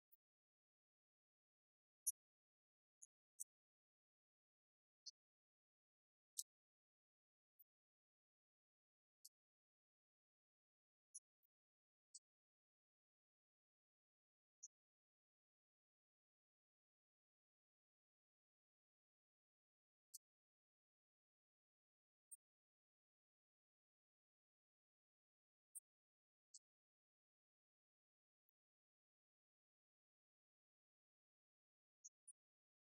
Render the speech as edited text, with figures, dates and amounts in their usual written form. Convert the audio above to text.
(no speech)